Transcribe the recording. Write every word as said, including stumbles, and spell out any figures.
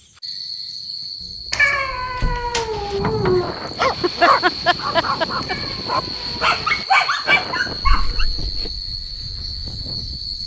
(no speech)